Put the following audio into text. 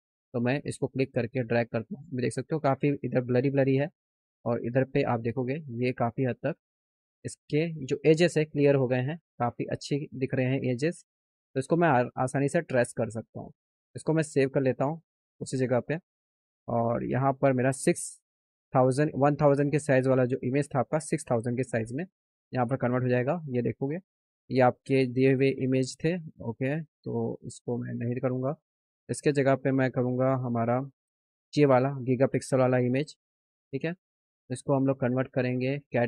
तो मैं इसको क्लिक करके ड्रैग करता हूँ, देख सकते हो काफ़ी इधर ब्लरी है और इधर पे आप देखोगे ये काफ़ी हद तक इसके जो एजेस है क्लियर हो गए हैं, काफ़ी अच्छी दिख रहे हैं एजेस। तो इसको मैं आसानी से ट्रेस कर सकता हूँ। इसको मैं सेव कर लेता हूँ उसी जगह पे, और यहाँ पर मेरा 1000 के साइज़ वाला जो इमेज था आपका 6000 के साइज़ में यहाँ पर कन्वर्ट हो जाएगा। ये देखोगे ये आपके दिए हुए इमेज थे। ओके, तो इसको मैं नहीं करूँगा, इसके जगह पे मैं करूँगा हमारा ये वाला गीगापिक्सल वाला इमेज। ठीक है, इसको हम लोग कन्वर्ट करेंगे कैट